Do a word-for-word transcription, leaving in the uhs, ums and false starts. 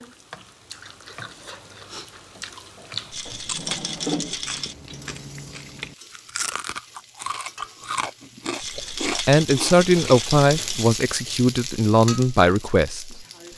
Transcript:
And in thirteen oh five was executed in London by request.